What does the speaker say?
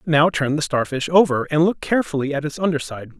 Now turn the starfish over and look carefully at its underside.